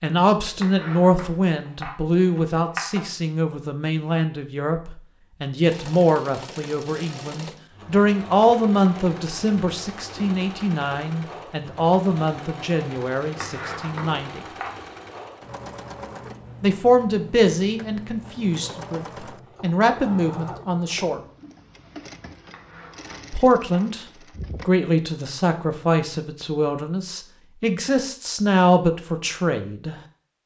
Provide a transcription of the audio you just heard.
An obstinate north wind blew without ceasing over the mainland of Europe, and yet more roughly over England, during all the month of December 1689, and all the month of January 1690. They formed a busy and confused group, in rapid movement on the shore. Portland, greatly to the sacrifice of its wilderness, exists now but for trade.